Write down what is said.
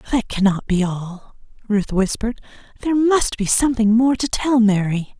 "That cannot be all," Ruth whispered. "There must be something more to tell Mary."